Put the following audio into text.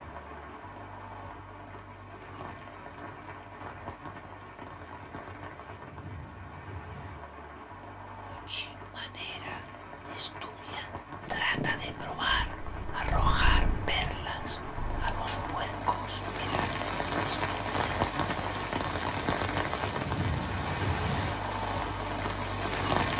Sin manera, estudia, trata de probar, arrojar perlas a los puercos. Mira, estudia.